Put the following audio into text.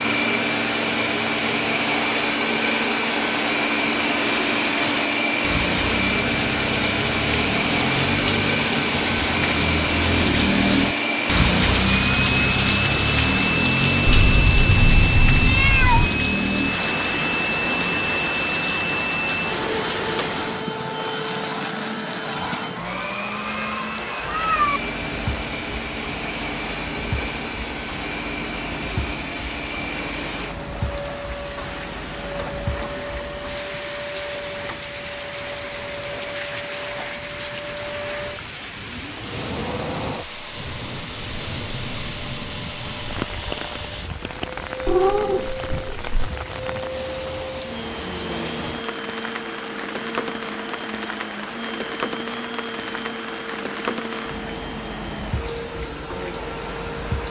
(no speech)